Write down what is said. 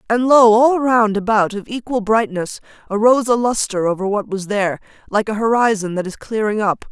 And lo, all round about, of equal brightness, arose a lustre over what was there, like a horizon that is clearing up,